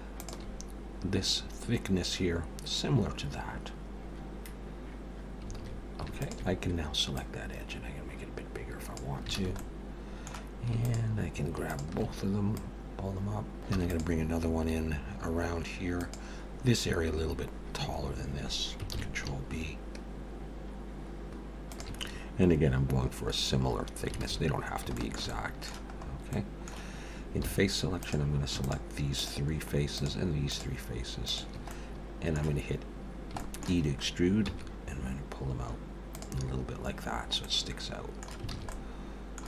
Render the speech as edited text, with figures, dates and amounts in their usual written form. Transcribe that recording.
this thickness here, similar to that. Okay, I can now select that edge, and I can make it a bit bigger if I want to. And I can grab both of them, pull them up, and I'm going to bring another one in around here. This area a little bit taller than this. Control B. And again, I'm going for a similar thickness. They don't have to be exact. Okay. In face selection, I'm going to select these 3 faces and these 3 faces. And I'm going to hit E to extrude, and I'm going to pull them out a little bit like that so it sticks out.